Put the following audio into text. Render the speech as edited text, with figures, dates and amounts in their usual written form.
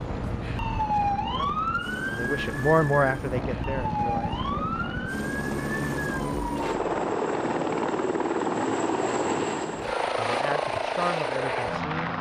And they wish it more and more after they get there and realize. Add to the charm of everything seen.